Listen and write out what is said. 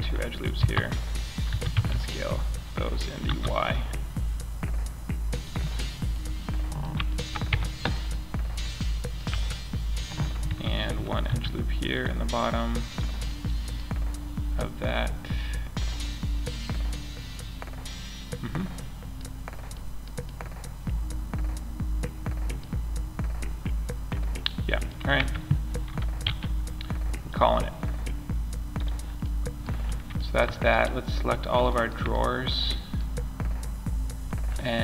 2 edge loops here and scale those in the Y. And 1 edge loop here in the bottom of that. Yeah, alright. I'm calling it. So that's that. Let's select all of our drawers.